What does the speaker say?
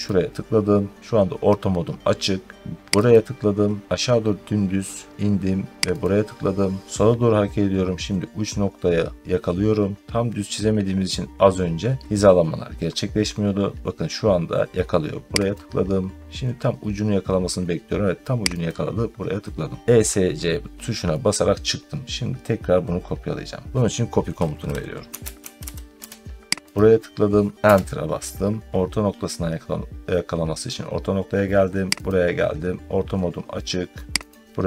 Şuraya tıkladım. Şu anda orta modum açık. Buraya tıkladım. Aşağı doğru dümdüz indim ve buraya tıkladım. Sola doğru hareket ediyorum. Şimdi uç noktaya yakalıyorum. Tam düz çizemediğimiz için az önce hizalamalar gerçekleşmiyordu. Bakın şu anda yakalıyor. Buraya tıkladım. Şimdi tam ucunu yakalamasını bekliyorum. Evet, tam ucunu yakaladı. Buraya tıkladım. ESC tuşuna basarak çıktım. Şimdi tekrar bunu kopyalayacağım. Bunun için copy komutunu veriyorum. Buraya tıkladım. Enter'a bastım. Orta noktasına yakalaması için orta noktaya geldim. Buraya geldim. Orta modum açık.